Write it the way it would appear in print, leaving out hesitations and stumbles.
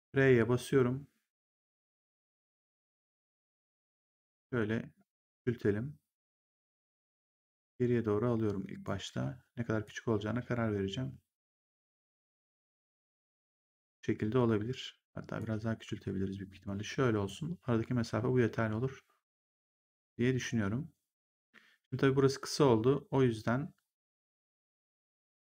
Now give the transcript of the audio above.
R'ye basıyorum. Şöyle küçültelim. Geriye doğru alıyorum ilk başta. Ne kadar küçük olacağına karar vereceğim. Bu şekilde olabilir. Hatta biraz daha küçültebiliriz büyük ihtimalle. Şöyle olsun. Aradaki mesafe bu yeterli olur diye düşünüyorum. Şimdi tabii burası kısa oldu. O yüzden